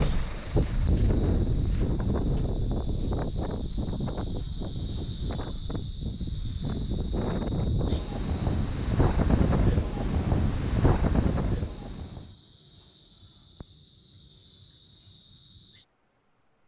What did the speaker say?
(no speech)